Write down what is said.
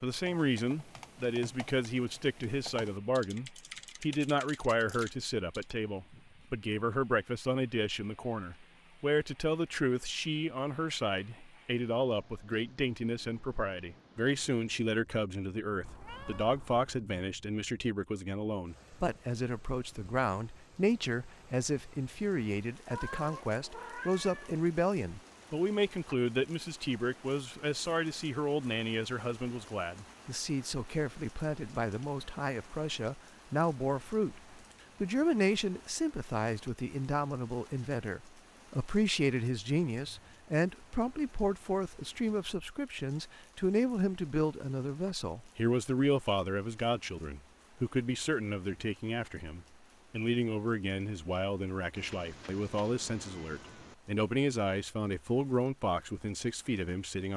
For the same reason, that is, because he would stick to his side of the bargain, he did not require her to sit up at table, but gave her breakfast on a dish in the corner, where, to tell the truth, she, on her side, ate it all up with great daintiness and propriety. Very soon she led her cubs into the earth. The dog Fox had vanished, and Mr. Tebrick was again alone. But as it approached the ground, nature, as if infuriated at the conquest, rose up in rebellion. But we may conclude that Mrs. Tebrick was as sorry to see her old nanny as her husband was glad. The seed so carefully planted by the Most High of Prussia now bore fruit. The German nation sympathized with the indomitable inventor, appreciated his genius, and promptly poured forth a stream of subscriptions to enable him to build another vessel. Here was the real father of his godchildren, who could be certain of their taking after him, and leading over again his wild and rakish life, with all his senses alert, and opening his eyes found a full-grown fox within 6 feet of him sitting